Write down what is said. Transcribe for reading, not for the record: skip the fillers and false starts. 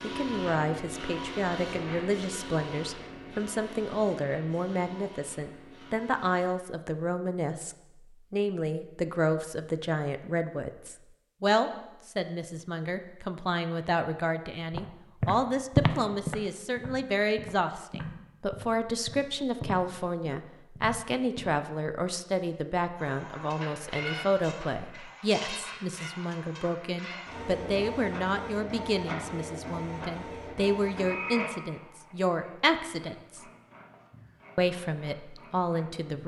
he can derive his patriotic and religious splendors from something older and more magnificent than the aisles of the Romanesque, namely, the groves of the giant redwoods. "Well," said Mrs. Munger, complying without regard to Annie, "all this diplomacy is certainly very exhausting. But for a description of California, ask any traveler or study the background of almost any photoplay." "Yes," Mrs. Munger broke in, "but they were not your beginnings, Mrs. Wilmington. They were your incidents, your accidents." Away from it, all into the